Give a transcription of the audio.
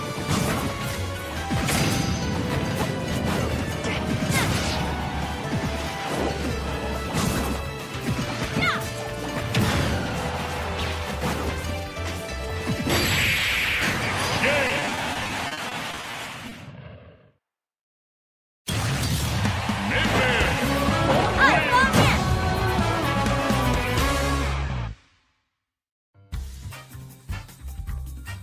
(no speech)